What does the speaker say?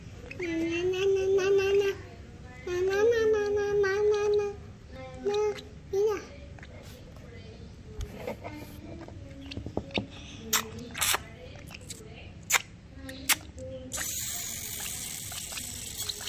(no speech)